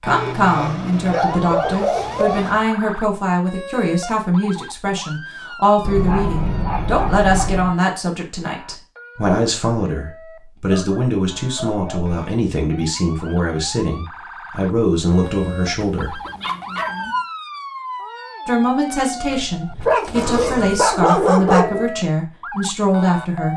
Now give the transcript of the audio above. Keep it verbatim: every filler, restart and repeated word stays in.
Come, come, interrupted the doctor, who had been eyeing her profile with a curious, half-amused expression all through the reading. Don't let us get on that subject tonight. My eyes followed her, but as the window was too small to allow anything to be seen from where I was sitting, I rose and looked over her shoulder. After a moment's hesitation, he took her lace scarf from the back of her chair and strolled after her.